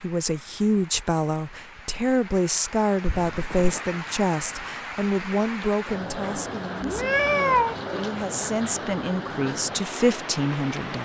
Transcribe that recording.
He was a huge fellow, terribly scarred about the face and chest, and with one broken tusk and a missing ear. He has since been increased to $1,500.